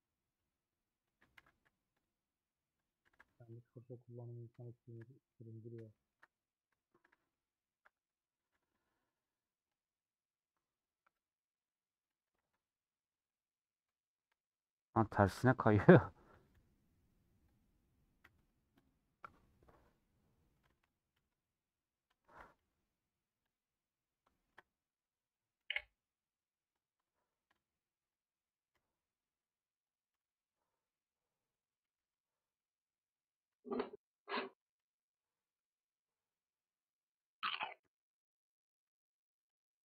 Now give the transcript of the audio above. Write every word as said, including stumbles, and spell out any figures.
Yani fırça kullanımı insanı süründürüyor. Lan tersine kayıyor.